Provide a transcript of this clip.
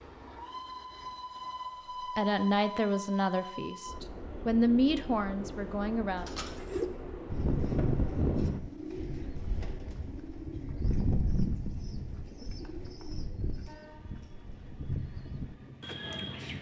And at night there was another feast, when the mead horns were going around.